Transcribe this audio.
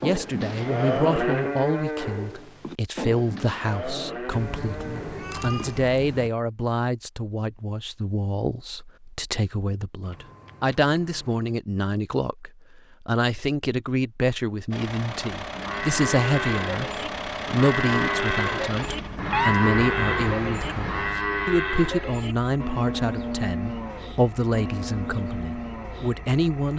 Yesterday, when we brought home all we killed, it filled the house completely. And today they are obliged to whitewash the walls to take away the blood. I dined this morning at 9 o'clock, and I think it agreed better with me than tea. This is a heavy hour. Nobody eats with appetite, and many are ill with colds. Who would put it on 9 parts out of 10 of the ladies in company? Would anyone